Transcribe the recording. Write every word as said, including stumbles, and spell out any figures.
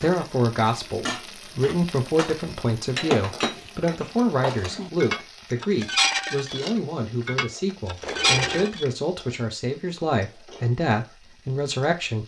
Therefore, a gospel, written from four different points of view. But of the four writers, Luke, the Greek, was the only one who wrote a sequel, and showed the results which our Savior's life, and death, and resurrection